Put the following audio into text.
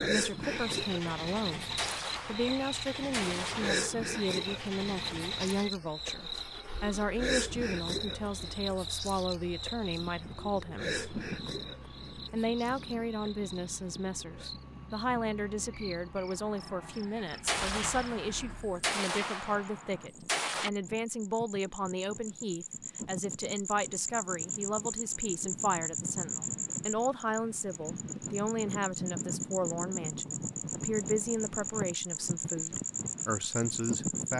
Mr. Clippurse came not alone, for being now stricken in years, he had associated with him a nephew, a younger vulture, as our English juvenile who tells the tale of Swallow the attorney might have called him. And they now carried on business as messers. The Highlander disappeared, but it was only for a few minutes, for he suddenly issued forth from a different part of the thicket, and advancing boldly upon the open heath, as if to invite discovery, he leveled his piece and fired at the sentinel. An old Highland sibyl, the only inhabitant of this forlorn mansion, appeared busy in the preparation of some food. Our senses